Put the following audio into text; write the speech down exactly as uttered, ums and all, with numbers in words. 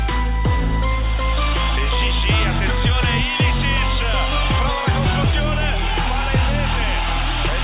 (no speech)